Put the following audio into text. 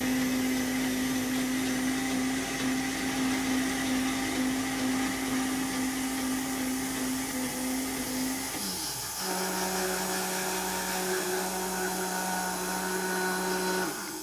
(no speech)